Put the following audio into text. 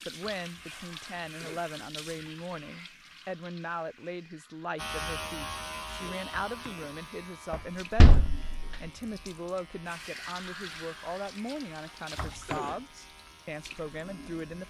But when, between 10 and 11 on a rainy morning, Edwin Mallett laid his life at her feet, she ran out of the room and hid herself in her bedroom, and Timothy below could not get on with his work all that morning on account of her sobs, dance program, and threw it in the